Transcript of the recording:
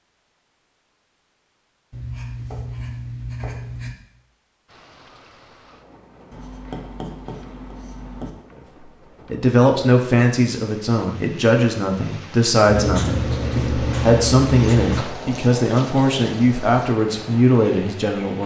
It develops no fancies of its own, it judges nothing, decides nothing. Had something in it, because the unfortunate youth afterwards mutilated his genital organs.